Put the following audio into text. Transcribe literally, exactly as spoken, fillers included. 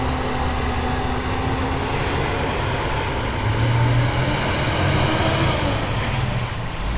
(no speech)